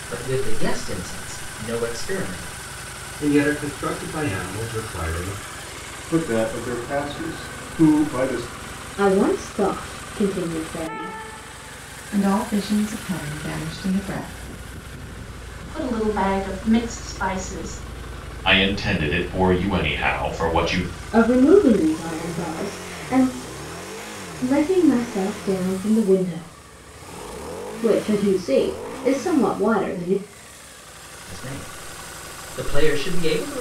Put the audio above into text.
but with the guest incense, no experiment. And yet are constructed by animals requiring but that of their pastors, who by this... I once thought, continued Fairy. And all visions of heaven vanished in a breath. Put a little bag of mixed spices. I intended it for you anyhow, for what you... Of removing these iron bars, and letting myself down from the window, which, as you see, is somewhat wider than it. That's right. The player should be able to